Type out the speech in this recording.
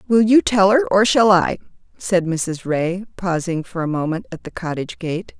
"Will you tell her, or shall I?" said Mrs. Ray, pausing for a moment at the cottage gate.